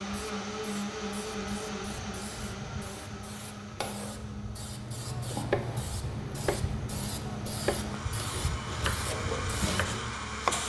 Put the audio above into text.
(no speech)